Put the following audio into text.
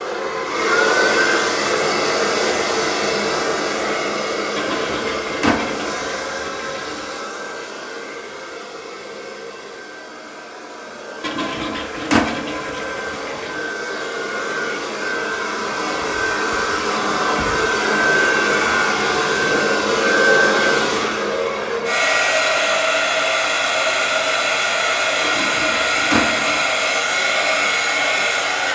(no speech)